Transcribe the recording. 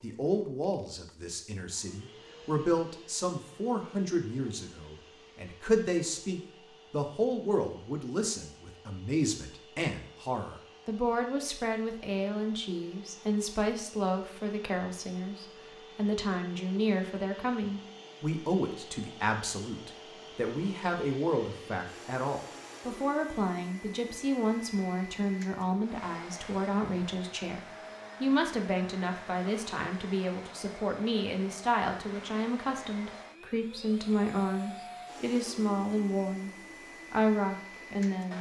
The old walls of this inner city were built some 400 years ago, and could they speak, the whole world would listen with amazement and horror. The board was spread with ale and cheese, and spiced loaf for the carol singers, and the time drew near for their coming. We owe it to the Absolute that we have a world of fact at all. Before replying, the gypsy once more turned her almond eyes toward Aunt Rachel's chair. You must have banked enough by this time to be able to support me in the style to which I am accustomed. Creeps into my arms. It is small and warm. I rock, and then